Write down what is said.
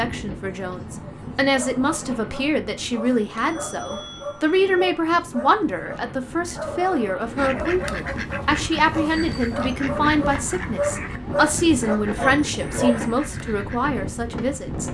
affection for Jones, and as it must have appeared that she really had so, the reader may perhaps wonder at the first failure of her appointment, as she apprehended him to be confined by sickness, a season when friendship seems most to require such visits.